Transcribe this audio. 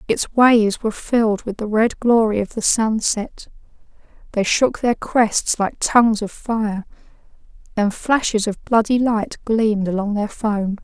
Its waves were filled with the red glory of the sunset. They shook their crests like tongues of fire, and flashes of bloody light gleamed along their foam.